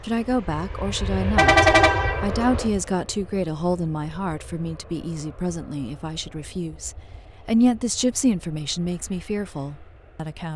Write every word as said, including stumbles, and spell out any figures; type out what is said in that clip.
Should I go back or should I not? I doubt he has got too great a hold on my heart for me to be easy presently if I should refuse. And yet this gypsy information makes me fearful. That account.